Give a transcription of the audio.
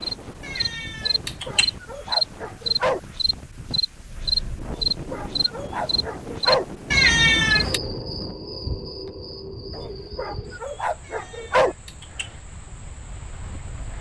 (no speech)